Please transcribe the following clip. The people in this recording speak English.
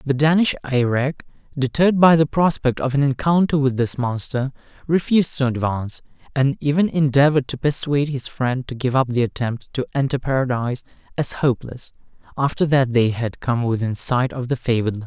The Danish Eirik, deterred by the prospect of an encounter with this monster, refused to advance, and even endeavored to persuade his friend to give up the attempt to enter paradise as hopeless, after that they had come within sight of the favored